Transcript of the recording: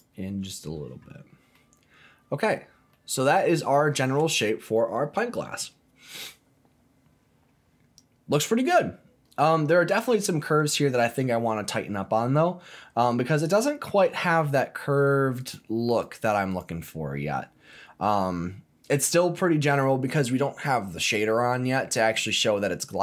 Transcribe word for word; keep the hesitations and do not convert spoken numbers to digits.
in just a little bit. Okay, so that is our general shape for our pint glass. Looks pretty good. Um, there are definitely some curves here that I think I want to tighten up on though, um, because it doesn't quite have that curved look that I'm looking for yet. Um, it's still pretty general because we don't have the shader on yet to actually show that it's glass.